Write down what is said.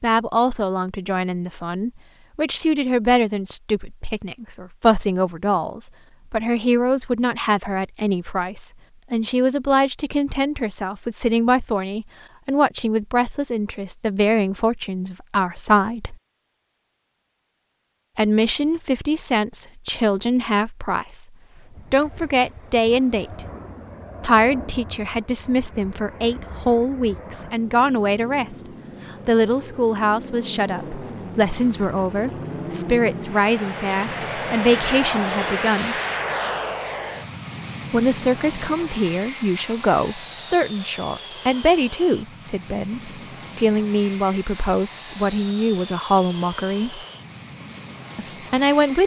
Fab also longed to join in the fun, which suited her better than stupid picnics or fussing over dolls, but her heroes would not have her at any price, and she was obliged to content herself with sitting by Thorny and watching with breathless interest the varying fortunes of Our Side. Admission 50 cents, children half price. Don't forget day and date. Tired teacher had dismissed them for 8 whole weeks and gone away to rest. The little schoolhouse was shut up. Lessons were over, spirits rising fast, and vacation had begun. "When the circus comes here, you shall go, certain sure, and Betty too," said Ben, feeling mean while he proposed what he knew was a hollow mockery. "And I went with